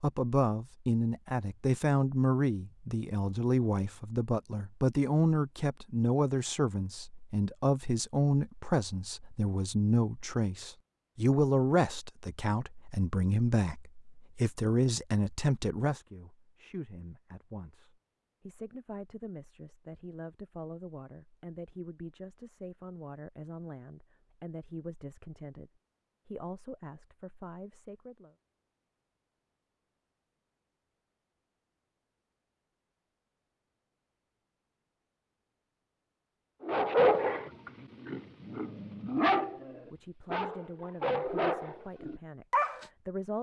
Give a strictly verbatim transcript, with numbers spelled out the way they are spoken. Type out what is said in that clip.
Up above, in an attic, they found Marie, the elderly wife of the butler, but the owner kept no other servants, and of his own presence there was no trace. "You will arrest the Count and bring him back. If there is an attempt at rescue, shoot him at once." He signified to the mistress that he loved to follow the water, and that he would be just as safe on water as on land, and that he was discontented. He also asked for five sacred loaves. Which he plunged into one of them, producing quite a panic. The result